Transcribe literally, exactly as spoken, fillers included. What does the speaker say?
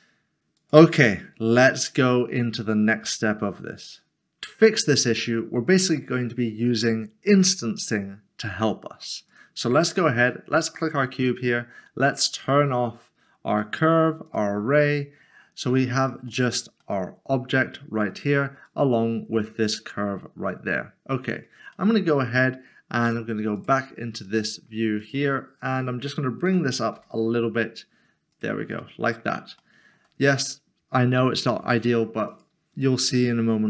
Okay, let's go into the next step of this. To fix this issue, we're basically going to be using instancing to help us. So let's go ahead, let's click our cube here, let's turn off our curve, our array, so we have just our object right here along with this curve right there. Okay, I'm going to go ahead and I'm going to go back into this view here, and I'm just going to bring this up a little bit. There we go, like that. Yes, I know it's not ideal, but you'll see in a moment